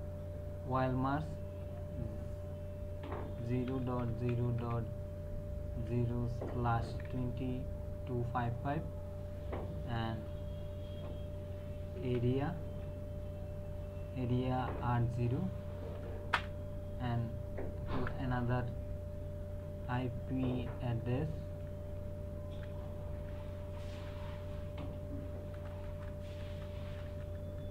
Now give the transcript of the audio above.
while mass 0.0.0/20.255 and area R0 and another IP address